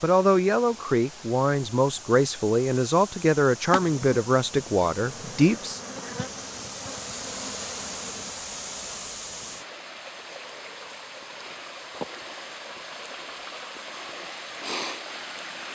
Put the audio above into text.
But although Yellow Creek winds most gracefully and is altogether a charming bit of rustic water,